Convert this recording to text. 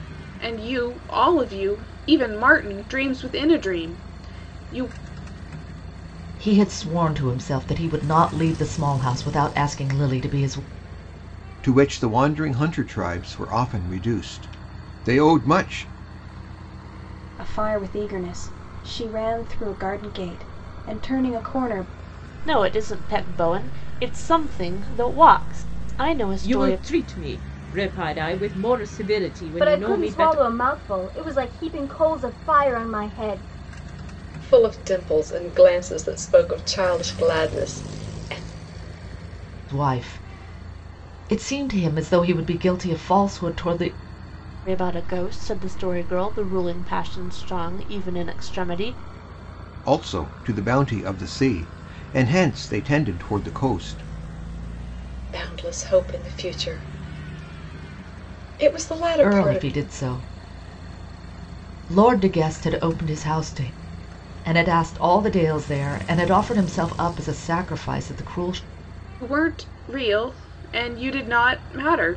And you, all of you, even Martin, dreams within a dream. He had sworn to himself that he would not leave the small house without asking Lily to be his wife. To which the wandering hunter tribes were often reduced. They owed much. Afire with eagerness, she ran through a garden gate, and turning a corner... No, it isn't Pet Bowen. It's something that walks. I know a story. You will treat me, replied I, with more civility when you know me better. But I couldn't swallow a mouthful. It was like heaping coals of fire on my head. Full of dimples and glances that spoke of childish gladness. Wife. It seemed to him as though he would be guilty of falsehood toward the... About a ghost, said the story girl, the ruling passion strong even in extremity. Also to the bounty of the sea, and hence they tended toward the coast. Boundless hope in the future. It was the latter part of... if he did so. Lord de Guest had opened his house to him, and had asked all the Dales there, and had offered himself up as a sacrifice at the cruel... You weren't real, and you did not matter.